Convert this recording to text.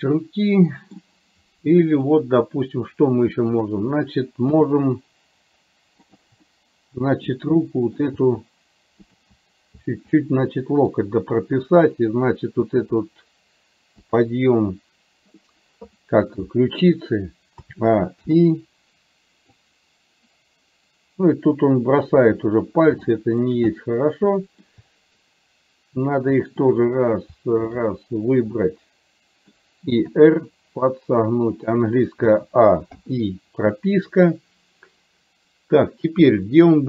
руки. Или вот, допустим, что мы еще можем? Значит, можем, значит, руку вот эту чуть-чуть, значит, локоть прописать. И, значит, вот этот вот подъем, как ключицы. И тут он бросает уже пальцы. Это не есть хорошо. Надо их тоже раз выбрать. И R подсогнуть. Английская А и прописка. Так, теперь где он